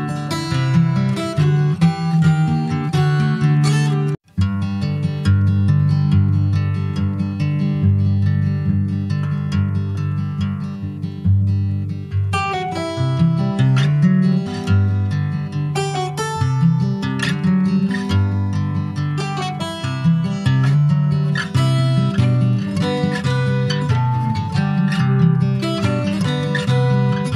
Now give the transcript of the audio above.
(no speech)